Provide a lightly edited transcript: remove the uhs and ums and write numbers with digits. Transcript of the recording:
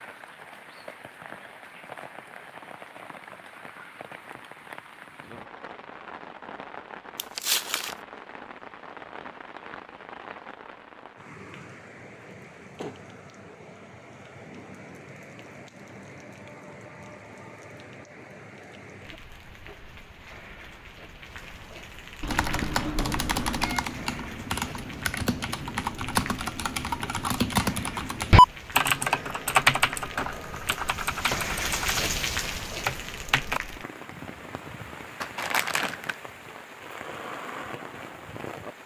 (no speech)